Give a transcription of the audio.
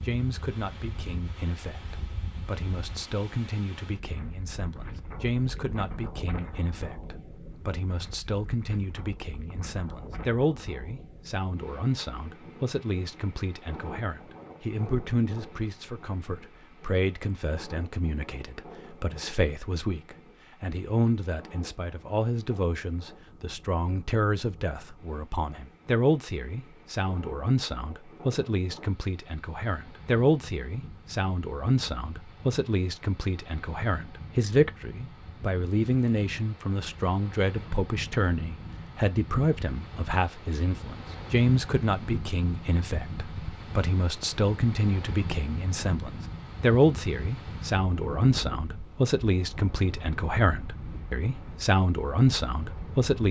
James could not be king in effect, but he must still continue to be king in semblance. James could not be king in effect, but he must still continue to be king in semblance. Their old theory, sound or unsound, was at least complete and coherent. He importuned his priests for comfort, prayed, confessed, and communicated, but his faith was weak, and he owned that, in spite of all his devotions, the strong terrors of death were upon him. Their old theory, sound or unsound, was at least complete and coherent. Their old theory, sound or unsound, was at least complete and coherent. His victory, by relieving the nation from the strong dread of popish tyranny, had deprived him of half his influence. James could not be king in effect, but he must still continue to be king in semblance. Their old theory, sound or unsound, was at least complete and coherent. Sound or unsound, was at least